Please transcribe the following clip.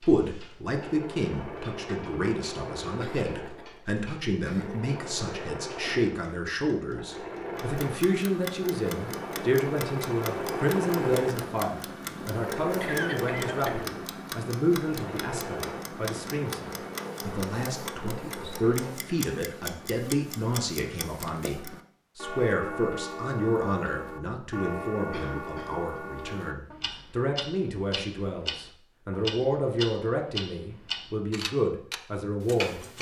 would, like the king, touch the greatest of us on the head, and touching them make such heads shake on their shoulders. With the confusion that she was in, Deirdre went into a crimson blaze of fire, and her colour came and went as rapidly as the movement of the aspen by the streamside. At the last 20 or 30 feet of it, a deadly nausea came upon me. Swear first, on your honour, not to inform him of our return. Direct me to where she dwells, and the reward of your directing me will be as good as the reward